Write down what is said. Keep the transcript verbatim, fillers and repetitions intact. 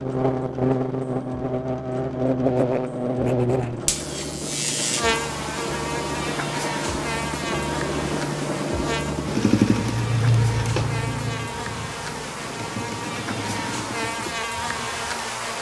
(no speech)